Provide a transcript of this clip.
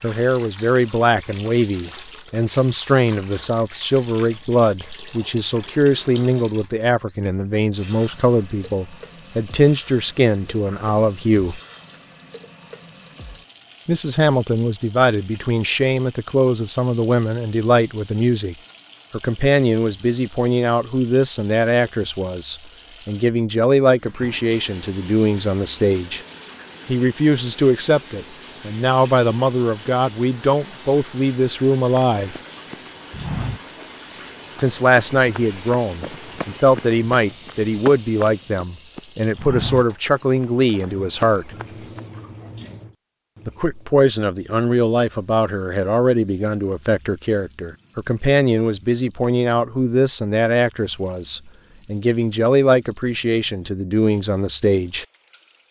Her hair was very black and wavy, and some strain of the South's chivalric blood, which is so curiously mingled with the African in the veins of most colored people, had tinged her skin to an olive hue. Mrs. Hamilton was divided between shame at the clothes of some of the women and delight with the music. Her companion was busy pointing out who this and that actress was, and giving jelly-like appreciation to the doings on the stage. He refuses to accept it, and now, by the Mother of God, we don't both leave this room alive. Since last night he had grown, and felt that he would be like them, and it put a sort of chuckling glee into his heart. The quick poison of the unreal life about her had already begun to affect her character. Her companion was busy pointing out who this and that actress was, and giving jelly-like appreciation to the doings on the stage.